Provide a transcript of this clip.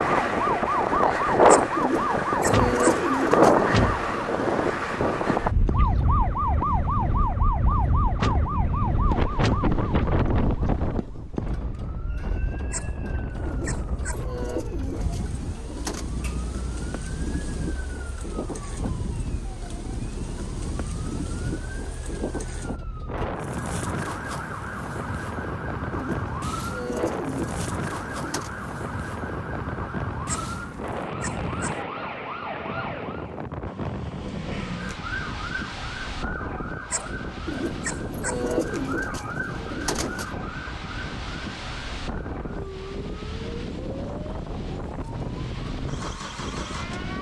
(no speech)